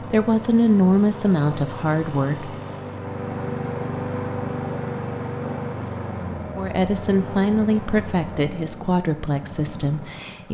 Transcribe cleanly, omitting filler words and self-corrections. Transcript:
There was an enormous amount of hard work before Edison finally perfected his quadruplex system